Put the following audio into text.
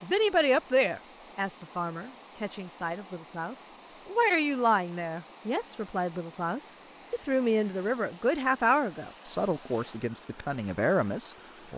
"Is anybody up there?" asked the farmer, catching sight of Little Claus. "Why are you lying there?" "Yes," replied Little Claus. "You threw me into the river a good half hour ago." Subtle course against the cunning of Aramis.